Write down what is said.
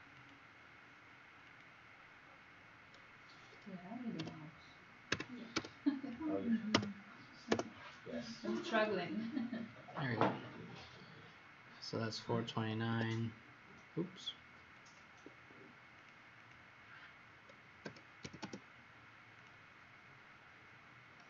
Yes. I'm struggling. There we go. So that's 429. Oops.